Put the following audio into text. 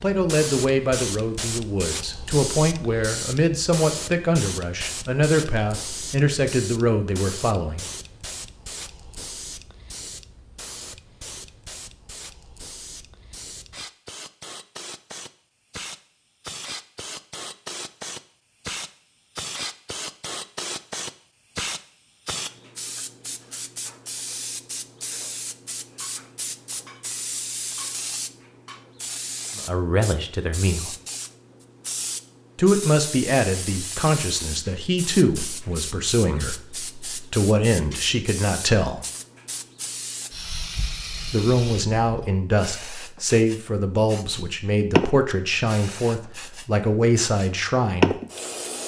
Plato led the way by the road through the woods, to a point where, amid somewhat thick underbrush, another path intersected the road they were following. A relish to their meal. To it must be added the consciousness that he, too, was pursuing her. To what end, she could not tell. The room was now in dusk, save for the bulbs which made the portrait shine forth like a wayside shrine.